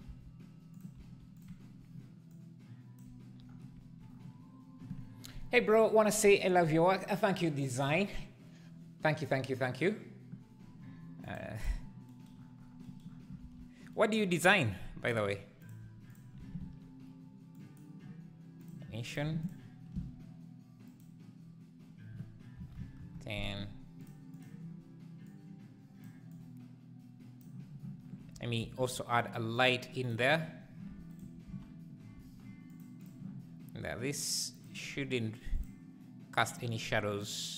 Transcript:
Hey bro, wanna say I love you. Thank you, Design. Thank you. What do you design, by the way? Nation 10. Let me also add a light in there. Now this shouldn't cast any shadows.